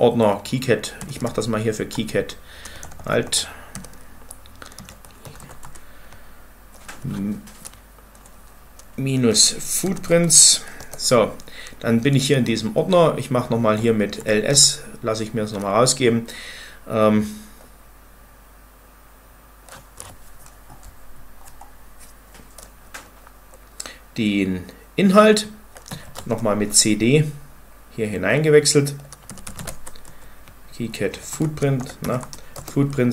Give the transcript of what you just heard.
Ordner KiCad. Ich mache das mal hier für KiCad. Alt. Minus Footprints. So, dann bin ich hier in diesem Ordner. Ich mache nochmal hier mit ls, lasse ich mir das nochmal rausgeben. Den Inhalt nochmal mit cd hier hineingewechselt. KiCad Footprint, Footprints.